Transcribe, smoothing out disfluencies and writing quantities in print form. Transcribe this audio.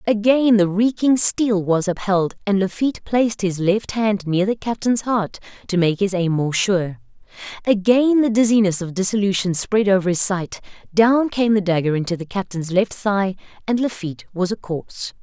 Again the reeking steel was upheld, and Lafitte placed his left hand near the captain's heart to make his aim more sure. Again the dizziness of dissolution spread over his sight. Down came the dagger into the captain's left thigh, and Lafitte was a corpse.